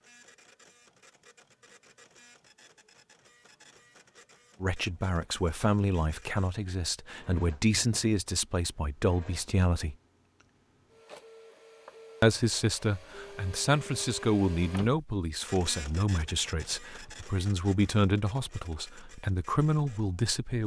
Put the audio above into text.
Wretched barracks where family life cannot exist and where decency is displaced by dull bestiality. As his sister, and San Francisco will need no police force and no magistrates. The prisons will be turned into hospitals, and the criminal will disappear